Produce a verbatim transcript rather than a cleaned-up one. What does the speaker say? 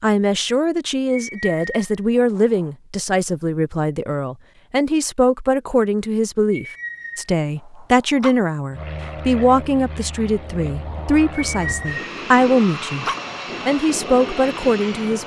"I am as sure that she is dead as that we are living," decisively replied the Earl, and he spoke but according to his belief. "Stay. That's your dinner hour. Be walking up the street at three. Three precisely. I will meet you." And he spoke but according to his